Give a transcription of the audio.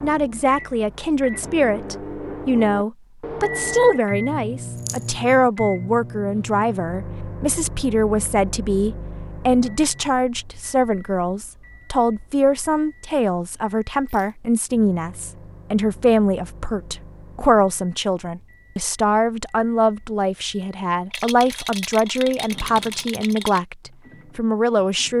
Not exactly a kindred spirit, you know, but still very nice. A terrible worker and driver, Mrs. Peter was said to be, and discharged servant girls told fearsome tales of her temper and stinginess, and her family of pert, quarrelsome children. The starved, unloved life she had had, a life of drudgery and poverty and neglect, for Marilla was shrewd